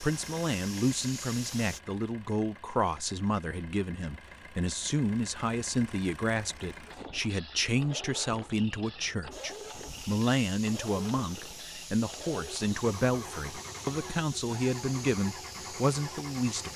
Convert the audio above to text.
Prince Milan loosened from his neck the little gold cross his mother had given him, and as soon as Hyacinthia grasped it, she had changed herself into a church, Milan into a monk, and the horse into a belfry. Of the counsel he had been given wasn't the least